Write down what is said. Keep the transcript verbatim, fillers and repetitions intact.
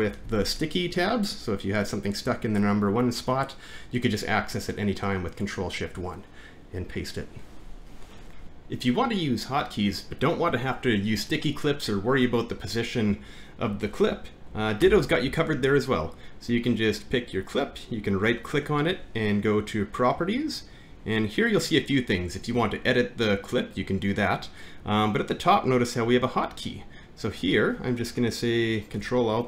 with the sticky tabs. So if you had something stuck in the number one spot, you could just access it anytime with Control Shift one and paste it. If you want to use hotkeys but don't want to have to use sticky clips or worry about the position of the clip, uh, Ditto's got you covered there as well. So you can just pick your clip, you can right click on it and go to Properties. And here you'll see a few things. If you want to edit the clip, you can do that. Um, but at the top, notice how we have a hotkey. So here, I'm just going to say Control Alt